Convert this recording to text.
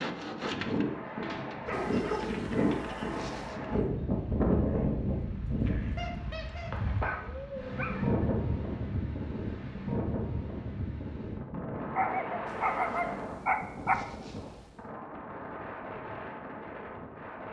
(no speech)